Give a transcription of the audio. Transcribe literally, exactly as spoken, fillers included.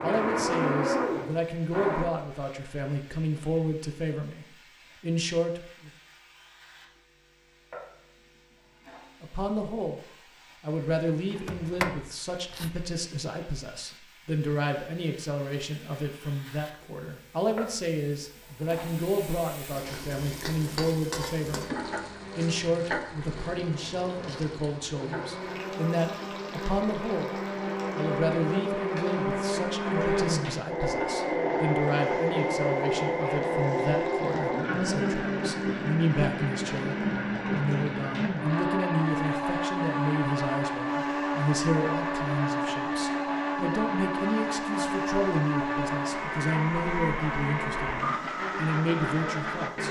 All I would say is that I can go abroad without your family coming forward to favor me. In short, upon the whole, I would rather leave England with such impetus as I possess than derive any acceleration of it from that quarter. All I would say is that I can go abroad without your family coming forward to favor me. In short, with a parting shove of their cold shoulders, and that, upon the whole, I would rather leave England with such impetus as I possess than derive any acceleration of it from that quarter, said Travis, leaning back in his chair, when they were gone, and looking at me with an affection that made his eyes water, and his hair all kinds of shapes. I don't make any excuse for troubling you with business, because I know you are deeply interested in it, and I made divert your thoughts.